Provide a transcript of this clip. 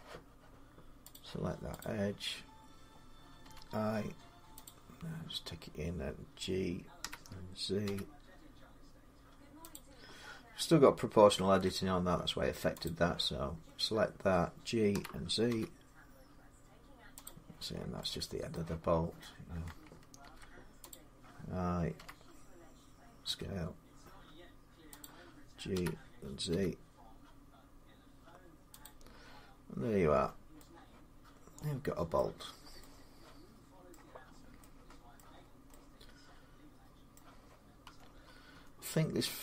select that edge, I, just take it in at G and Z. Still got proportional editing on that, that's why it affected that, so select that, G and Z. See, and that's just the end of the bolt. I, scale, G and Z. And there you are. You've got a bolt. I think this